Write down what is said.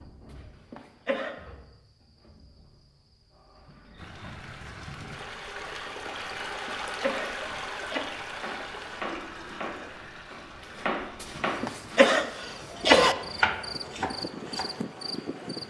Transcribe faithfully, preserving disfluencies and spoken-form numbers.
(no speech)